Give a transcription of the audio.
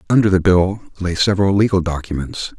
Under the bill lay several legal documents,